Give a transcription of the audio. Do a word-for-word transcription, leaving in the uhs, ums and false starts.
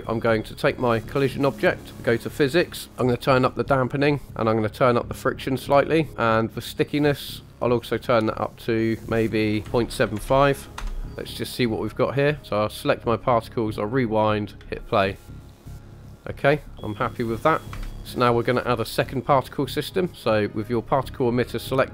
I'm going to take my collision object, go to physics, I'm going to turn up the dampening, and I'm going to turn up the friction slightly, and for stickiness I'll also turn that up to maybe zero point seven five. Let's just see what we've got here. So I'll select my particles, I'll rewind, hit play. Okay, I'm happy with that. So now we're going to add a second particle system. So with your particle emitter selected,